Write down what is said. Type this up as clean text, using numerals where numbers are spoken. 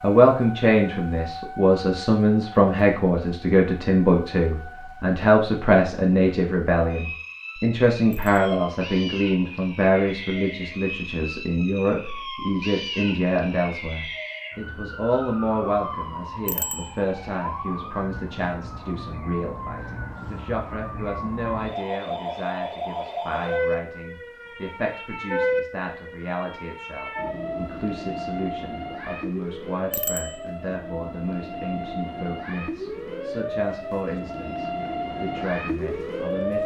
A welcome change from this was a summons from headquarters to go to Timbuktu and help suppress a native rebellion. Interesting parallels have been gleaned from various religious literatures in Europe, Egypt, India and elsewhere. It was all the more welcome as here, for the first time, he was promised a chance to do some real fighting. To Joffre, who has no idea or desire to give us fine writing, the effect produced is that of reality itself, inclusive solution of the most widespread and therefore the most ancient folk myths, such as, for instance, the Dragon myth, or the myth